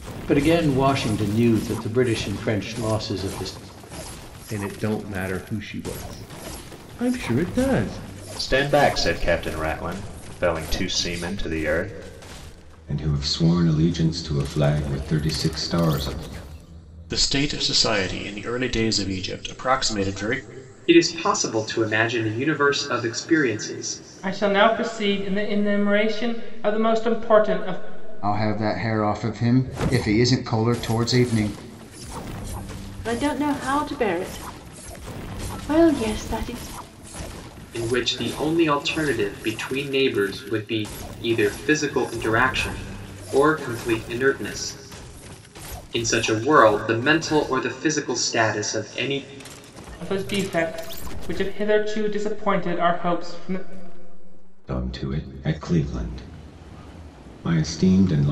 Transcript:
But again, Washington knew that the British and French losses of this... And it don't matter who she was. I'm sure it does. Stand back, said Captain Ratlin, felling 2 seamen to the earth. And who have sworn allegiance to a flag with 36 stars on it. The state of society in the early days of Egypt approximated very... It is possible to imagine a universe of experiences. I shall now proceed in the enumeration of the most important of... I'll have that hair off of him if he isn't colder towards evening. I don't know how to bear it. Well, yes, that is... In which the only alternative between neighbors would be either physical interaction or complete inertness. In such a world, the mental or the physical status of any of those defects which have hitherto disappointed our hopes from the... Done to it at Cleveland. My esteemed and